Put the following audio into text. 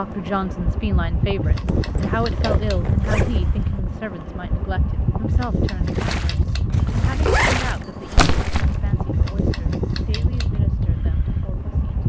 Dr. Johnson's feline favourite, and how it fell ill, and how he, thinking the servants might neglect it, himself turned to the nurse. And having found out that the English had a fancy for oysters, daily administered them to poor Pussy.